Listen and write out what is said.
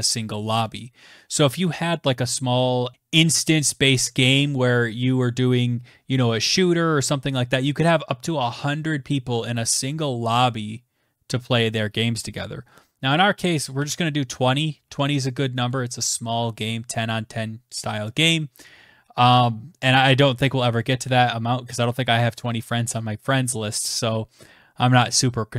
a single lobby. So if you had like a small instance-based game where you were doing, you know, a shooter or something like that, you could have up to 100 people in a single lobby to play their games together. Now, in our case, we're just going to do 20. 20 is a good number. It's a small game, 10-on-10 style game. And I don't think we'll ever get to that amount because I don't think I have 20 friends on my friends list. So I'm not super concerned.